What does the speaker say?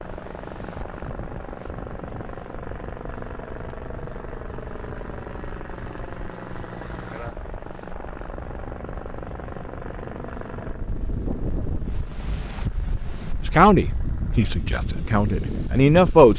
¿verdad? County, he suggested. Counted. And enough votes